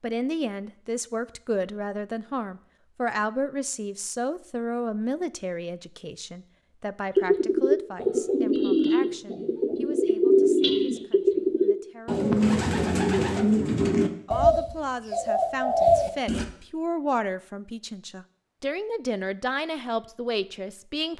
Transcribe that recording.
But in the end, this worked good rather than harm, for Albert received so thorough a military education that by practical advice and prompt action, he was able to save his country from the terrible... All the plazas have fountains fed with pure water from Pichincha. During the dinner, Dinah helped the waitress, being